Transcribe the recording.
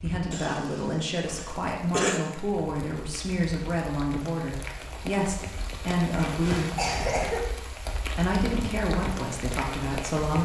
He hunted about a little and showed us a quiet marginal pool where there were smears of red along the border. Yes, and of blue. And I didn't care what it was they talked about so long